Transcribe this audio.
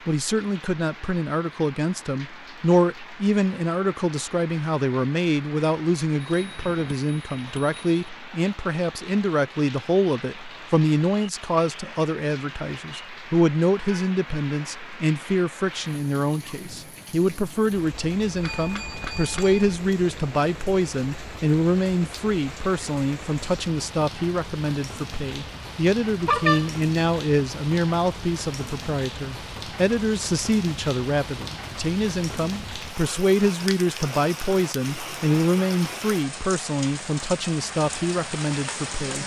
but he certainly could not print an article against him, nor even an article describing how they were made, without losing a great part of his income, directly and perhaps indirectly the whole of it, from the annoyance caused to other advertisers, who would note his independence and fear friction in their own case. He would prefer to retain his income, persuade his readers to buy poison, and remain free, personally, from touching the stuff he recommended for pay. The editor became, and now is, a mere mouthpiece of the proprietor. Editors succeed each other rapidly. Retain his income, persuade his readers to buy poison, and remain free, personally, from touching the stuff he recommended for pay.